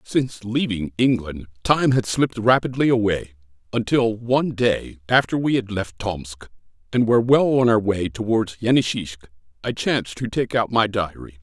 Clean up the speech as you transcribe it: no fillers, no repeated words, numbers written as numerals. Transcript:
Since leaving England, time had slipped rapidly away, until one day after we had left Tomsk and were well on our way towards Yeniseysk, I chanced to take out my diary.